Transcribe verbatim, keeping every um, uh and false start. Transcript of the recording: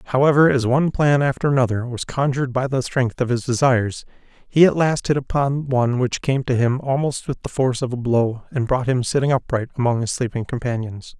However, as one plan after another was conjured by the strength of his desires, he at last hit upon one which came to him almost with the force of a blow, and brought him sitting upright among his sleeping companions.